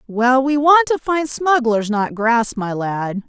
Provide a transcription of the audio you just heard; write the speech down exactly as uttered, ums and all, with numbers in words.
Well, we want to find smugglers, not grass, my lad.